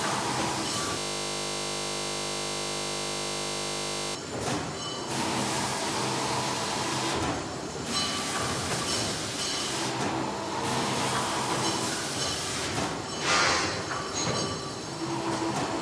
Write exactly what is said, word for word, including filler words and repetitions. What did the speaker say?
(no speech)